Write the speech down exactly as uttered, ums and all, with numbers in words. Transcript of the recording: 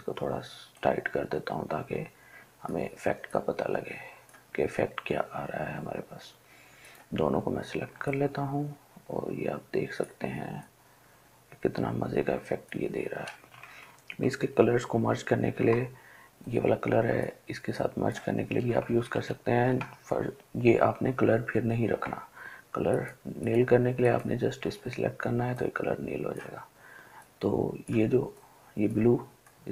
इसको थोड़ा टाइट कर देता हूँ ताकि हमें इफ़ेक्ट का पता लगे कि इफ़ेक्ट क्या आ रहा है हमारे पास। दोनों को मैं सिलेक्ट कर लेता हूँ और ये आप देख सकते हैं कितना मज़े का इफ़ेक्ट ये दे रहा है। इसके कलर्स को मर्ज करने के लिए ये वाला कलर है, इसके साथ मर्ज करने के लिए भी आप यूज़ कर सकते हैं। फर ये आपने कलर फिर नहीं रखना, कलर नील करने के लिए आपने जस्ट इस पर सिलेक्ट करना है तो ये कलर नील हो जाएगा। तो ये जो ये ब्लू